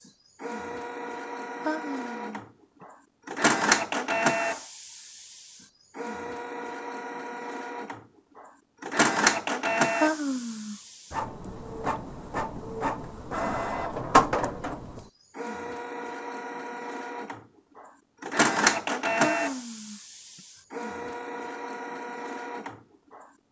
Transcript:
(no speech)